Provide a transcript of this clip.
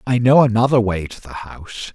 I know another way to the house.